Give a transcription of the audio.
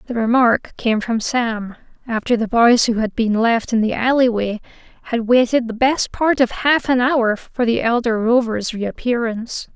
The remark came from Sam, after the boys who had been left in the alleyway had waited the best part of half an hour for the elder rover's reappearance.